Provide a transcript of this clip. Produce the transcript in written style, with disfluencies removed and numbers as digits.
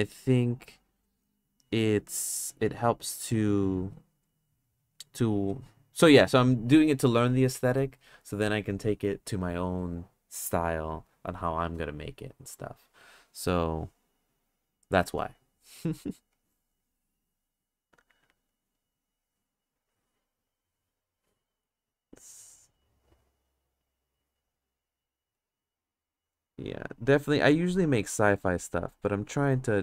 I think it helps to so yeah, so I'm doing it to learn the aesthetic, so then I can take it to my own style on how I'm gonna make it and stuff. So that's why. Yeah, definitely. I usually make sci-fi stuff, but I'm trying to